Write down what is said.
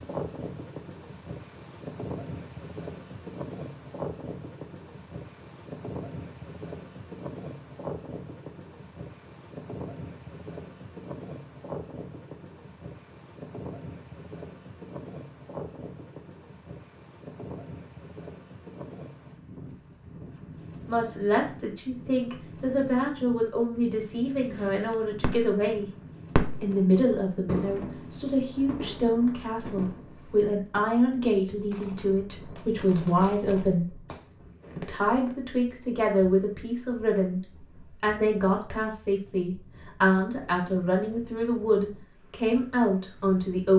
Much less did she think that the badger was only deceiving her in order to get away. In the middle of the meadow stood a huge stone castle, with an iron gate leading to it, which was wide open. They tied the twigs together with a piece of ribbon, and they got past safely, and, after running through the wood, came out onto the open